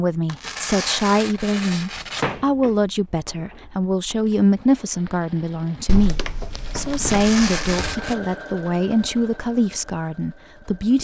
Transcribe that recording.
with me," said shy Ibrahim. "I will lodge you better, and will show you a magnificent garden belonging to me." So saying, the doorkeeper led the way into the Caliph's garden. The beauty